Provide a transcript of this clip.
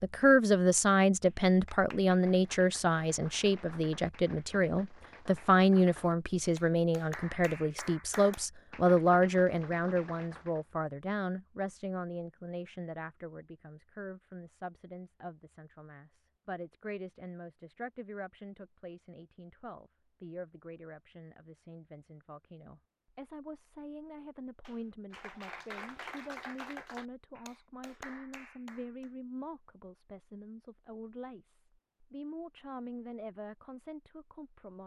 The curves of the sides depend partly on the nature, size, and shape of the ejected material, the fine uniform pieces remaining on comparatively steep slopes, while the larger and rounder ones roll farther down, resting on the inclination that afterward becomes curved from the subsidence of the central mass. But its greatest and most destructive eruption took place in 1812, the year of the great eruption of the St. Vincent volcano. As I was saying, I have an appointment with my friend. She does me the honor to ask my opinion on some very remarkable specimens of old lace. Be more charming than ever, consent to a compromise.